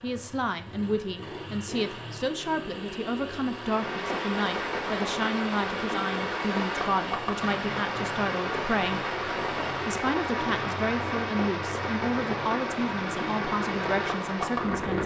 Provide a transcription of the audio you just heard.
He is sly and witty, and seeth so sharply that he overcometh darkness of the night by the shining light of his eye moving its body, which might be apt to startle its prey. The spine of the cat is very full and loose, in order that all its movements in all possible directions and circumstances